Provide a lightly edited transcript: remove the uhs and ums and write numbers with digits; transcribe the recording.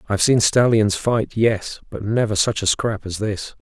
I've seen stallions fight, yes, but never such a scrap as this.